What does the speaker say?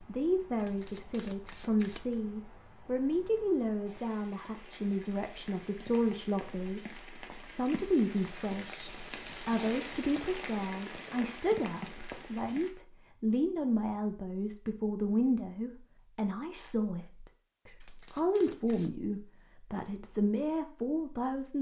These various exhibits from the sea were immediately lowered down the hatch in the direction of the storage lockers, some to be eaten fresh, others to be preserved. I stood up, went, leaned on my elbows before the window, and I saw it. I'll inform you that it's a mere 4,000